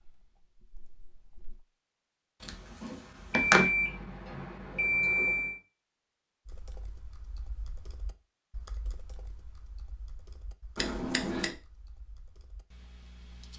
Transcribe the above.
(no speech)